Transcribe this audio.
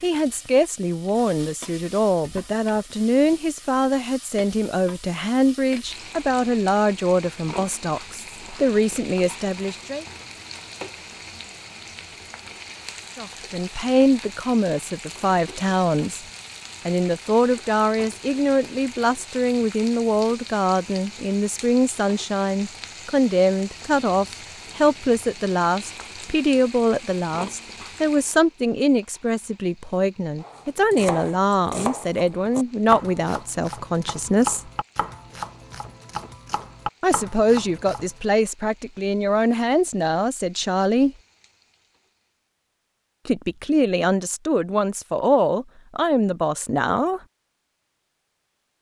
He had scarcely worn the suit at all, but that afternoon his father had sent him over to Hanbridge about a large order from Bostock's, the recently established drapery. Shocked and pained the commerce of the Five Towns, and in the thought of Darius ignorantly blustering within the walled garden in the spring sunshine, condemned, cut off, helpless at the last, pitiable at the last, there was something inexpressibly poignant. "It's only an alarm," said Edwin, not without self-consciousness. "I suppose you've got this place practically in your own hands now," said Charlie. "It be clearly understood once for all. I'm the boss now."